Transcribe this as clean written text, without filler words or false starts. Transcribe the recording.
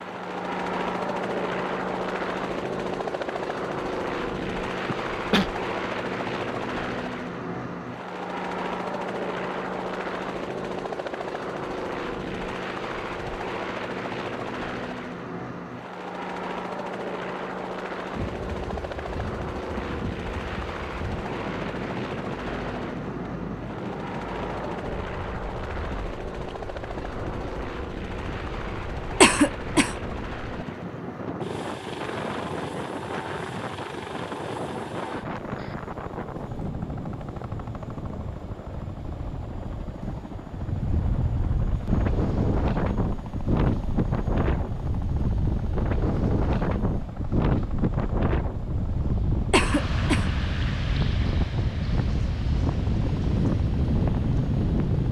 (no speech)